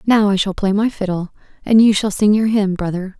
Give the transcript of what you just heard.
Now I shall play my fiddle, and you shall sing your hymn, brother."